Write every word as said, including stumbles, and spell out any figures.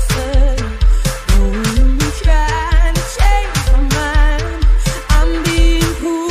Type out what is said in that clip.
(no speech)